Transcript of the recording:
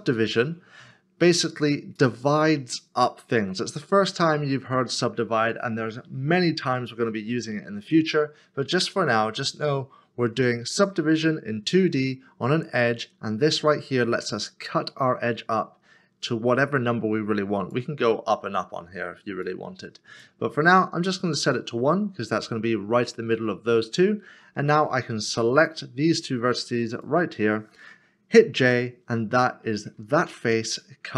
Subdivision basically divides up things. It's the first time you've heard subdivide, and there's many times we're going to be using it in the future, but just for now, just know we're doing subdivision in 2D on an edge, and this right here lets us cut our edge up to whatever number we really want. We can go up and up on here if you really wanted. But for now, I'm just going to set it to 1 because that's going to be right in the middle of those two. And now I can select these two vertices right here, hit J, and that is that face cut.